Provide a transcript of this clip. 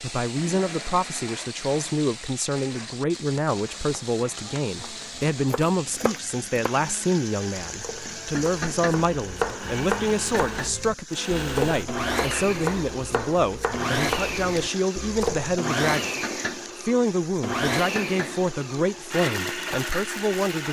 but by reason of the prophecy which the Trolls knew of concerning the great renown which Percival was to gain, they had been dumb of speech since they had last seen the young man. To nerve his arm mightily, and lifting his sword, he struck at the shield of the knight, and so vehement was the blow that he cut down the shield even to the head of the dragon. Feeling the wound, the dragon gave forth a great flame, and Percival wondered to